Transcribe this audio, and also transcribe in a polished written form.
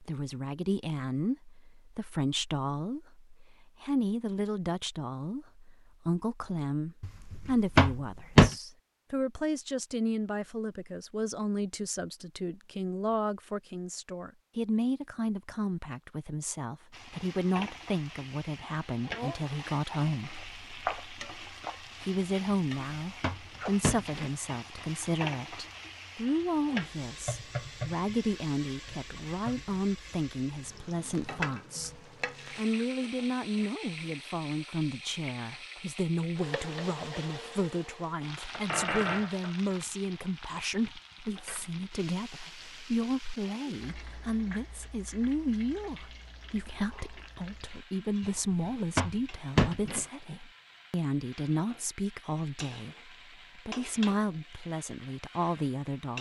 There was Raggedy Ann, the French doll, Henny, the little Dutch doll, Uncle Clem, and a few others. To replace Justinian by Philippicus was only to substitute King Log for King Stork. He had made a kind of compact with himself that he would not think of what had happened until he got home. He was at home now, and suffered himself to consider it. Through all this, Raggedy Andy kept right on thinking his pleasant thoughts, and really did not know he had fallen from the chair. Is there no way to rob them of further triumph and spring their mercy and compassion? We've seen it together, your play, and this is New York. You can't alter even the smallest detail of its setting. Andy did not speak all day, but he smiled pleasantly to all the other dolls.